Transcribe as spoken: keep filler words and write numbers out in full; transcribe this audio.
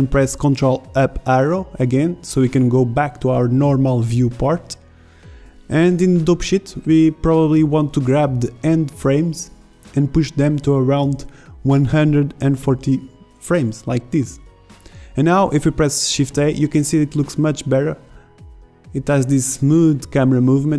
Press Control up arrow again, so we can go back to our normal viewport. And in Dope Sheet we probably want to grab the end frames and push them to around one hundred forty frames, like this. And now if we press Shift A, you can see it looks much better. It has this smooth camera movement.